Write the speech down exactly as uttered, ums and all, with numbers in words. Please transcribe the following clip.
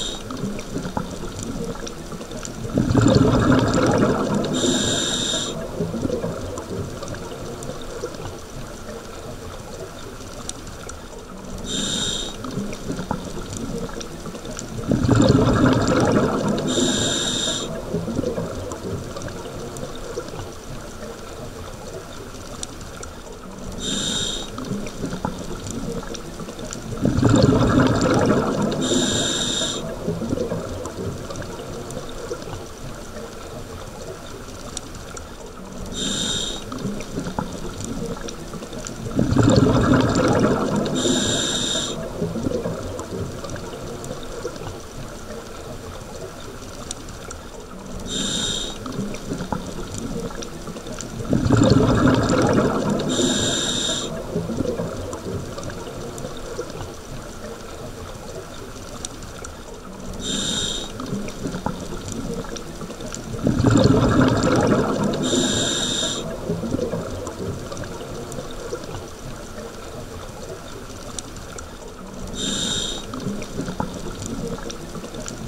(no speech)